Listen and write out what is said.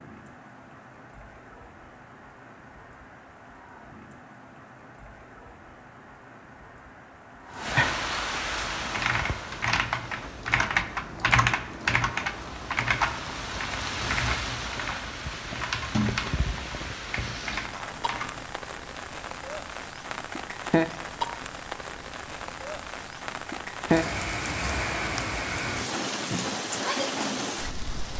(no speech)